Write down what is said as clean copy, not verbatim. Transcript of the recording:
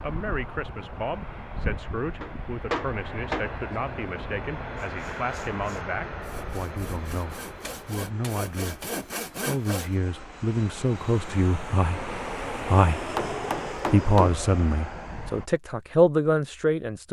"A Merry Christmas, Bob," said Scrooge, with an earnestness that could not be mistaken, as he clapped him on the back. "Why, you don't know. You have no idea. All these years, living so close to you, I..." He paused suddenly. So Tik-Tok held the gun straight and stood